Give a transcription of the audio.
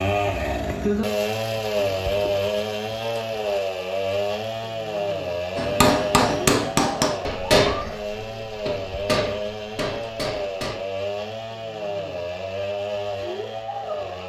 (no speech)